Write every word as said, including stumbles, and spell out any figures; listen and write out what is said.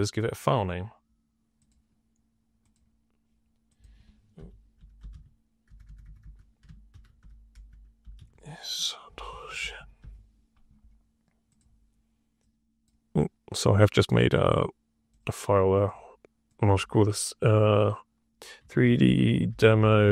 Let's give it a file name. Yes. Oh, shit. So I have just made a, a file there. I'm going to call this uh, three D demo